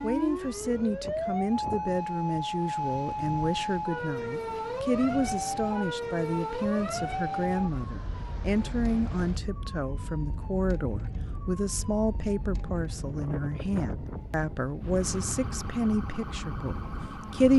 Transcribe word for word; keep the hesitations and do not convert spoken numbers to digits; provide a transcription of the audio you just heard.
Waiting for Sydney to come into the bedroom as usual and wish her good night, Kitty was astonished by the appearance of her grandmother, entering on tiptoe from the corridor with a small paper parcel in her hand. The wrapper was a six-penny picture book. Kitty